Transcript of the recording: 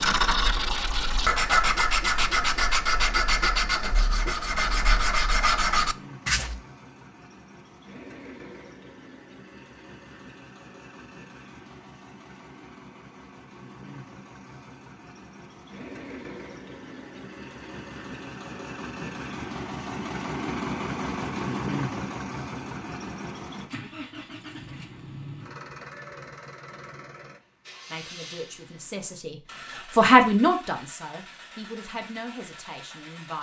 making a virtue of necessity. For had we not done so, he would have had no hesitation in inviting